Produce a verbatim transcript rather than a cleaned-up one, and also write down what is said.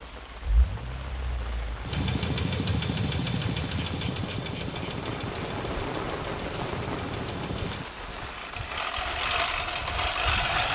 (no speech)